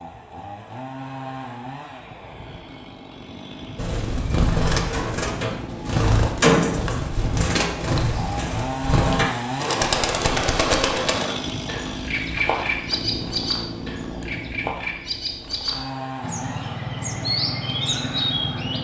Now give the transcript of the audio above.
(no speech)